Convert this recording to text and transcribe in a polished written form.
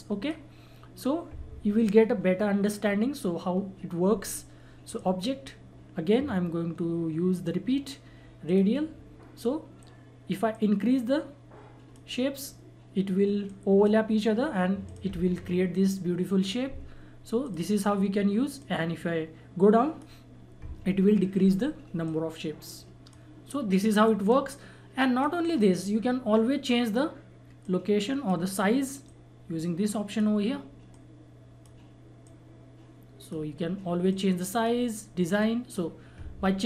Okay, so you will get a better understanding so how it works. So object, again I'm going to use the repeat radial. So if I increase the shapes, it will overlap each other and it will create this beautiful shape. So this is how we can use, and if I go down, it will decrease the number of shapes. So this is how it works. And not only this, you can always change the location or the size using this option over here. So you can always change the size, design. So by